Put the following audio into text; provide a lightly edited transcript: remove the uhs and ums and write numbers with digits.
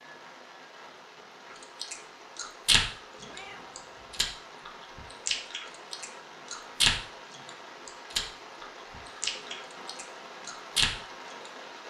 (no speech)